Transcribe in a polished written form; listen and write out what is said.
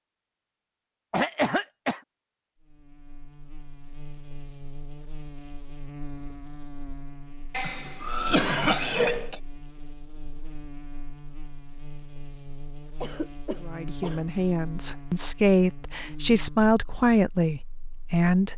Dried human hands unscathed, she smiled quietly, and,